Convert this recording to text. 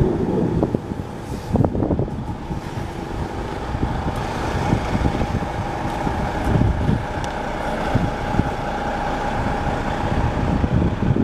(no speech)